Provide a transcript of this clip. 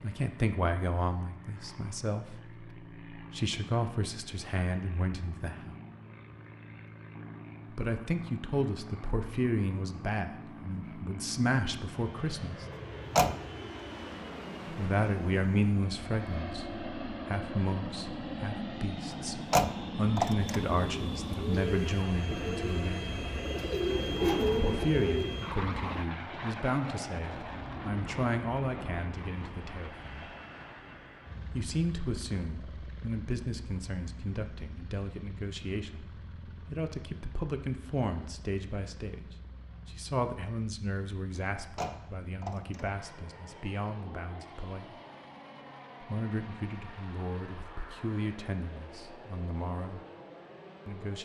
I can't think why I go on like this myself. She shook off her sister's hand and went into the house. But I think you told us the Porphyrion was bad and would smash before Christmas. Without it, we are meaningless fragments, half monks, half beasts, unconnected arches that have never joined into a man. Porphyrion, according to you, is bound to say, I am trying all I can to get into the Terraform. You seem to assume when a business concerns conducting a delicate negotiation, it ought to keep the public informed stage by stage. She saw that Helen's nerves were exasperated by the unlucky Bass business beyond the bounds of politeness. Margaret greeted her lord with peculiar tenderness on the morrow.